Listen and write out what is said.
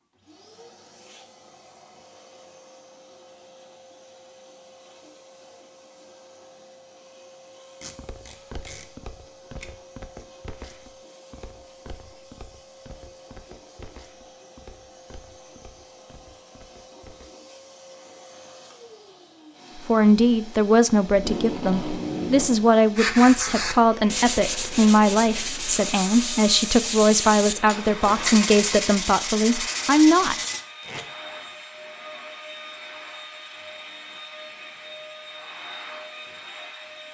For indeed there was no bread to give them. "This is what I would once have called an epoch in my life," said Anne, as she took Roy's violets out of their box and gazed at them thoughtfully. "I'm not."